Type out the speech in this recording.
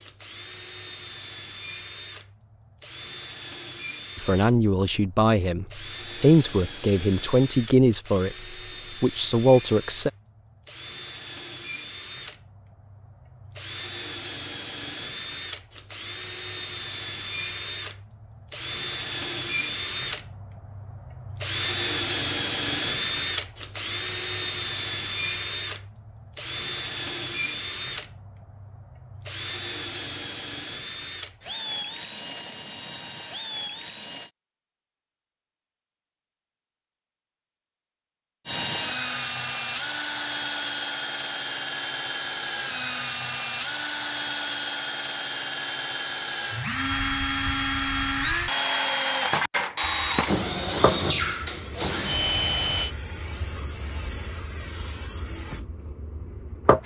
for an annual issued by him. Ainsworth gave him 20 guineas for it, which Sir Walter accepted.